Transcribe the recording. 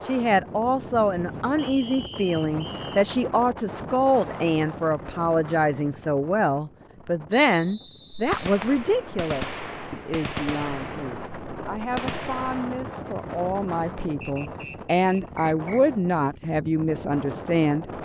She had also an uneasy feeling that she ought to scold Anne for apologizing so well, but then that was ridiculous. It is beyond me. I have a fondness for all my people, and I would not have you misunderstand.